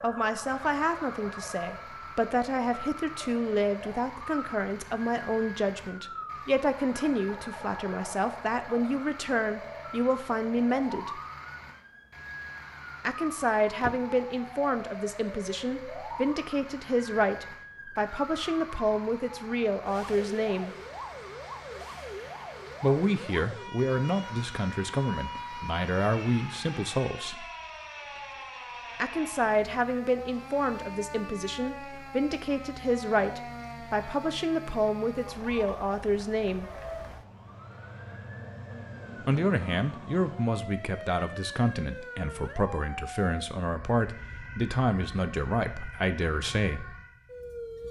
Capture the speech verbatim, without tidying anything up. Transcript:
Of myself I have nothing to say, but that I have hitherto lived without the concurrence of my own judgment. Yet I continue to flatter myself that when you return, you will find me mended. Akenside, having been informed of this imposition, vindicated his right by publishing the poem with its real author's name. But we here, we are not this country's government, neither are we simple souls. Akenside, having been informed of this imposition, vindicated his right by publishing the poem with its real author's name. On the other hand, Europe must be kept out of this continent, and for proper interference on our part, the time is not yet ripe, I dare say.